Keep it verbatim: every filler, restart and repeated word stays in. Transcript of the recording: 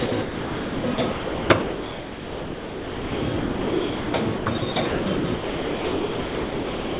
(no speech)